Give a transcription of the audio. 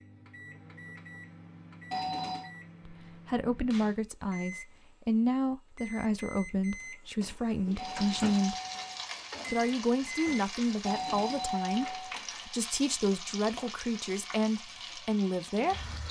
had opened Margaret's eyes, and now that her eyes were opened, she was frightened and ashamed. But are you going to do nothing but that all the time? Just teach those dreadful creatures and live there?